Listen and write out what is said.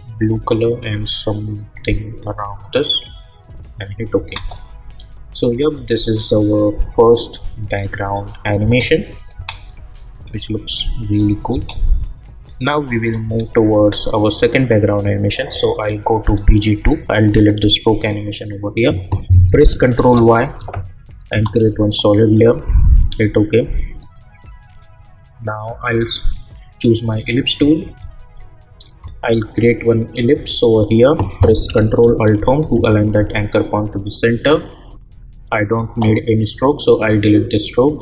blue color and something around this, and hit OK. So yep, this is our first background animation, which looks really cool. Now we will move towards our second background animation. So I'll go to BG2, I'll delete the stroke animation over here, press Ctrl Y and create one solid layer, hit OK. Now I'll choose my ellipse tool, I'll create one ellipse over here, press Ctrl Alt Home to align that anchor point to the center. I don't need any stroke, so I'll delete the stroke.